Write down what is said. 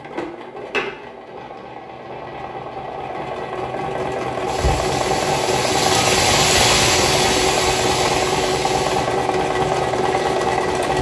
(no speech)